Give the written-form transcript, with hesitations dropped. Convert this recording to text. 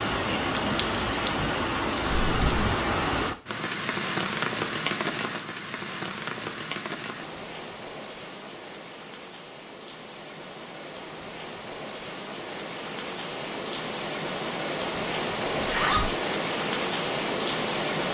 (no speech)